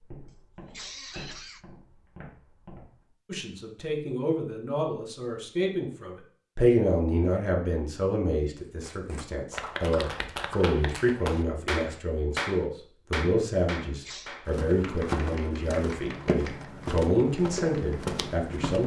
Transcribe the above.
Of taking over the Nautilus or escaping from it. Paganel need not have been so amazed at this circumstance, however, for it is frequent enough in Australian schools. The little savages are very quick in learning geography. Pauline consented, after some